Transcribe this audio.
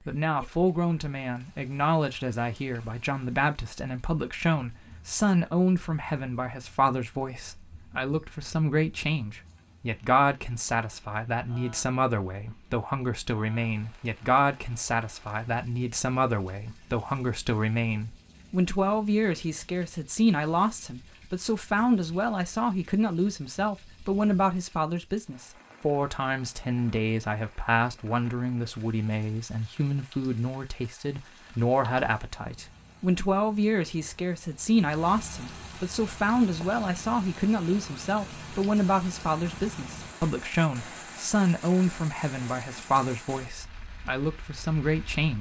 but now full grown to man, acknowledged, as I hear, by John the Baptist, and in public shown, Son owned from heaven by his Father's voice, I looked for some great change. Yet God can satisfy that need some other way, though hunger still remain. Yet God can satisfy that need some other way, though hunger still remain. When 12 years he scarce had seen, I lost him, but so found as well I saw he could not lose himself, but went about his Father's business. 4 times 10 days I have passed wandering this woody maze, and human food nor tasted, nor had appetite. When 12 years he scarce had seen, I lost him, but so found as well I saw he could not lose himself, but went about his Father's business. Public shown, Son owned from heaven by his Father's voice, I looked for some great change.